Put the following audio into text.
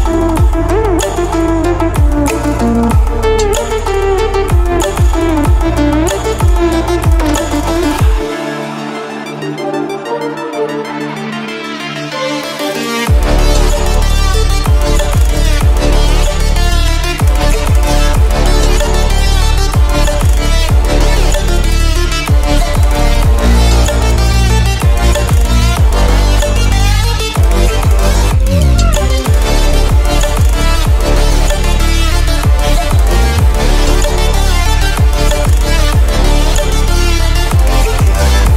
(no speech)